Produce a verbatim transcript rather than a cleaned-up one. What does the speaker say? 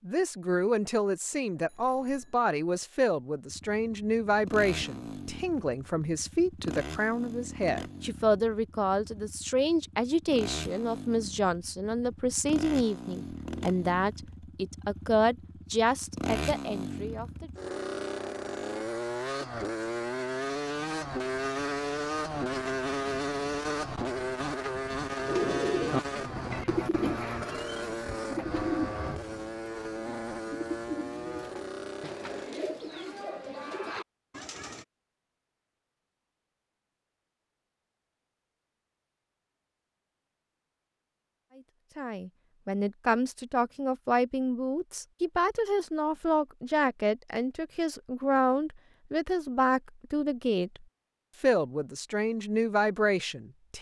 This grew until it seemed that all his body was filled with the strange new vibration, tingling from his feet to the crown of his head. She further recalled the strange agitation of Miss Johnson on the preceding evening, and that it occurred just at the entry of the tie. When it comes to talking of wiping boots, he patted his Norfolk jacket and took his ground with his back to the gate, filled with the strange new vibration.